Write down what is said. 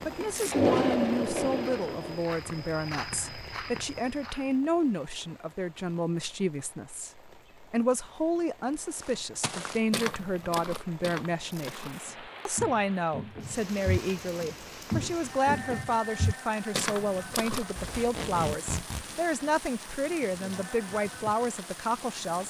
But Mrs. Warren knew so little of lords and baronets that she entertained no notion of their general mischievousness, and was wholly unsuspicious of danger to her daughter from their machinations. "So I know," said Mary eagerly, for she was glad her father should find her so well acquainted with the field flowers. "There is nothing prettier than the big white flowers of the cockle shells,